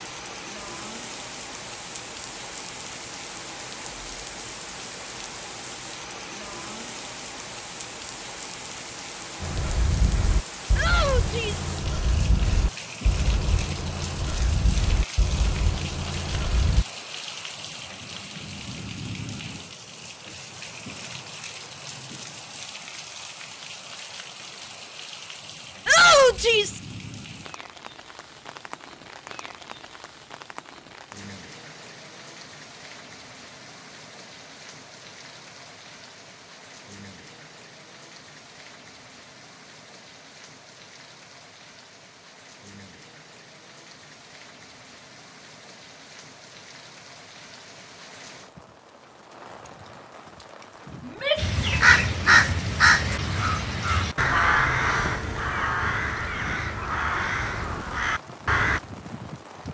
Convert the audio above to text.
Jeez!